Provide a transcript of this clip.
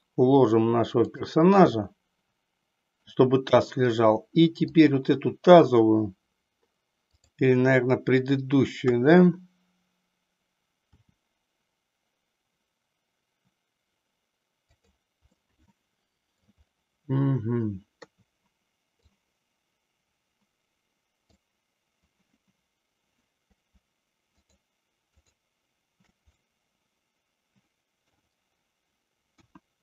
уложим нашего персонажа, чтобы таз лежал. И теперь вот эту тазовую, или, наверное, предыдущую, да? Угу.